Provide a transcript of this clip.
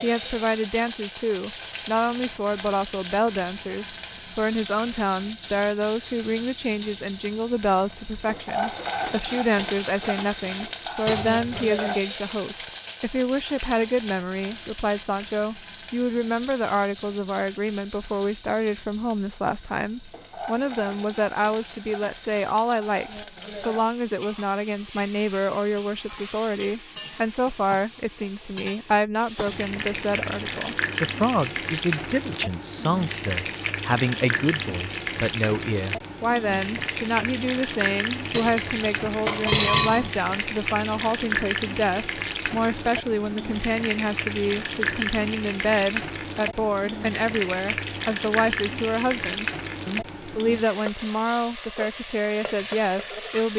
He has provided dancers too, not only sword but also bell dancers, for in his own town there are those who ring the changes and jingle the bells to perfection. Of shoe dancers I say nothing, for of them he has engaged a host." "If your worship had a good memory," replied Sancho, "you would remember the articles of our agreement before we started from home this last time. One of them was that I was to be let say all I liked, so long as it was not against my neighbour or your worship's authority; and so far, it seems to me, I have not broken the said article." The frog is a diligent songster, having a good voice but no ear. "Why then should not he do the same who has to make the whole journey of life down to the final halting place of death, more especially when the companion has to be his companion in bed, at board, and everywhere, as the wife is to her husband? Believe that when tomorrow the fair Quiteria says yes, it will